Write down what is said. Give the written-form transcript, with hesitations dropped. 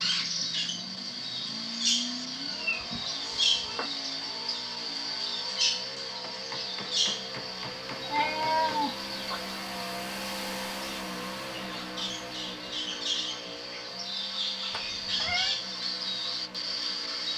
(no speech)